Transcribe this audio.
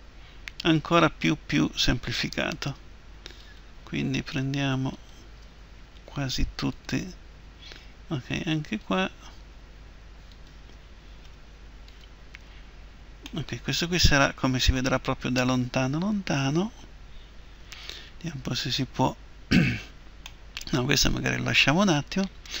ancora più semplificato. Quindi prendiamo quasi tutti, ok, anche qua, ok, questo qui sarà come si vedrà proprio da lontano. Vediamo un po' se si può. No, questo magari lo lasciamo un attimo.